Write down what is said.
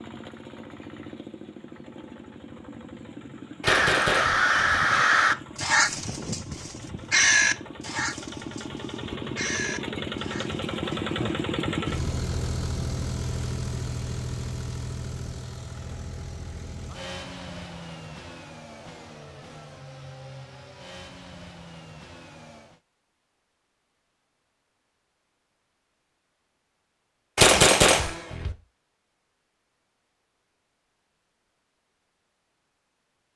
(no speech)